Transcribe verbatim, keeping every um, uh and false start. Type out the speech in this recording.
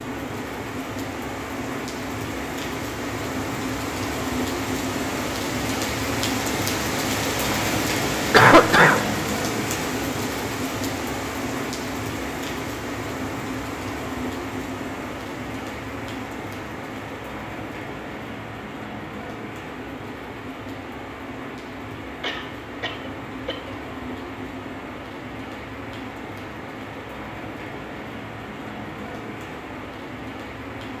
(no speech)